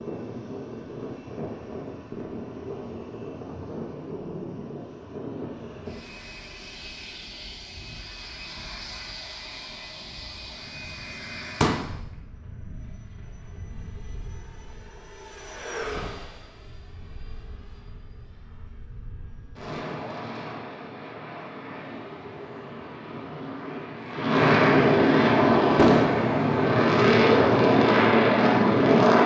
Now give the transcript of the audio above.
(no speech)